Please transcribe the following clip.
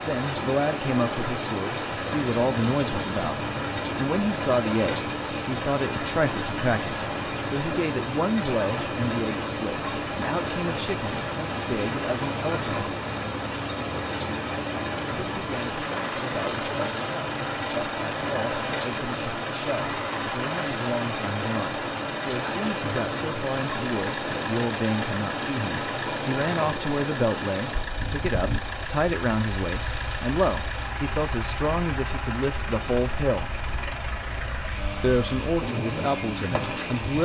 Then the lad came up with his sword to see what all the noise was about, and when he saw the egg, he thought it a trifle to crack it, so he gave it one blow and the egg split, and out came a chicken as big as an elephant. So he began to go about inside the house, but after all they couldn't pick the shell, for they had a long time gone. For as soon as he got so far into the wood that the old dame could not see him, he ran off to where the belt lay, took it up, tied it round his waist, and lo! he felt as strong as if he could lift the whole hill. "There's an orchard with apples in it, and whoever